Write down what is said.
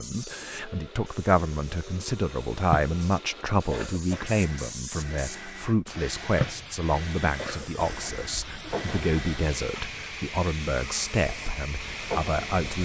and it took the government a considerable time and much trouble to reclaim them from their fruitless quests along the banks of the Oxus, the Gobi Desert, the Orenburg Steppe, and other outlying